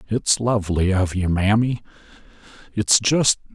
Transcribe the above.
It's lovely of you, Mammy. It's just